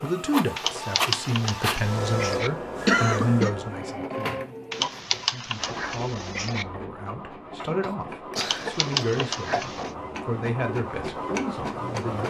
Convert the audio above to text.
the 2 decks after seeing that the panels are over and the window's nice and clean. All of them, now we're out, started off swimming very slowly, for they had their best clothes on.